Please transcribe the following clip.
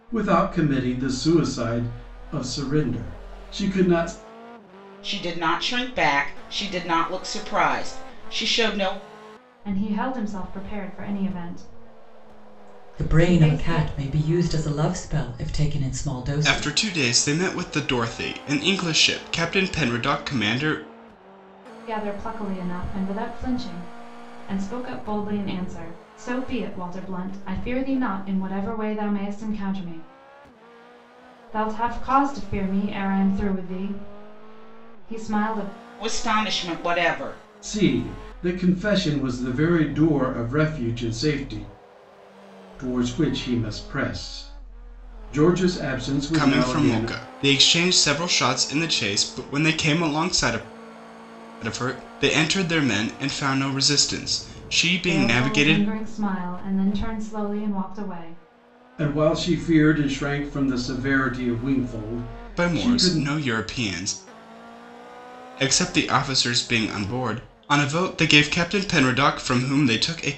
without committing the suicide of surrender. She did not shrink back. She did not look surprised. She showed no... And he held himself prepared for any event. The brain of a cat may be used as a love spell if taken in small doses. After 2 days, they met with the Dorothy, an English ship. Captain Penraddock, commander... gathered pluckily enough and without flinching, and spoke up boldly in answer. So be it, Walter Blunt. I fear thee not in whatever way thou mayest encounter me. Thou'lt have cause to fear me ere I am through with thee. He smiled with astonishment whatever. See, the confession was the very door of refuge and safety, towards which he must press. George's absence was coming from Mocha. They exchanged several shots in the chase, but when they came alongside of her, they entered their men and found no resistance. She being navigated... a lingering smile, and then turned slowly and walked away. And while she feared and shrank from the severity of Wingfold, by Moors, no Europeans, except the officers being on board, on a vote they gave Captain Penraddock, from whom they took a